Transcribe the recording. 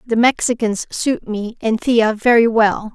The Mexicans suit me and Thea very well.